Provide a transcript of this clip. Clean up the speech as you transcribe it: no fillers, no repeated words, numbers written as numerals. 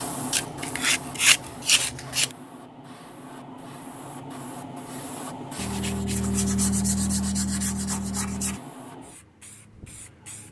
(no speech)